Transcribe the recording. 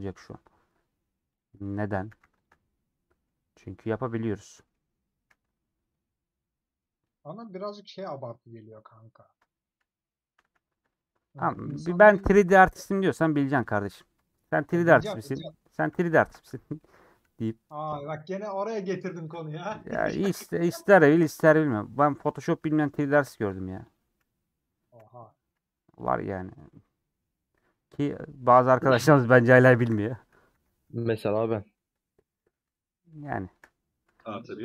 olacak şu an. Neden? Çünkü yapabiliyoruz. Bana birazcık şey abartı geliyor kanka. Tamam, ben 3D artistim diyorsan bileceksin kardeşim. Sen 3D artist misin? Sen 3D artist misin? deyip. Bak gene oraya getirdin konuyu ha. Ya ister bil ister bilmem. Ben Photoshop bilmeyen 3D artist gördüm ya. Oha. Var yani. Ki bazı arkadaşlarımız bence hala bilmiyor. Mesela ben. Yani. Tabii.